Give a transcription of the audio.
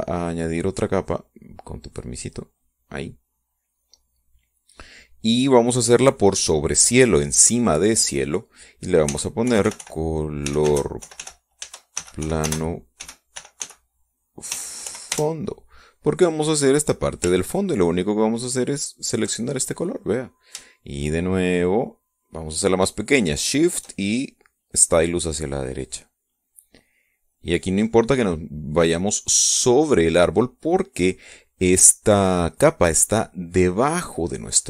a añadir otra capa, con tu permisito, ahí. Y vamos a hacerla por sobre cielo, encima de cielo. Y le vamos a poner color plano fondo. Porque vamos a hacer esta parte del fondo y lo único que vamos a hacer es seleccionar este color, vea. Y de nuevo, vamos a hacerla más pequeña, Shift y Stylus hacia la derecha. Y aquí no importa que nos vayamos sobre el árbol porque esta capa está debajo de nuestro